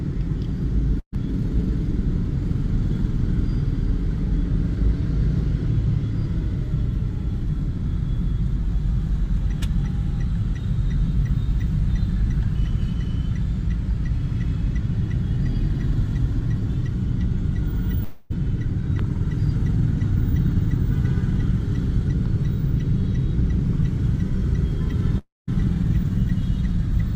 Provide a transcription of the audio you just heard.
(no speech)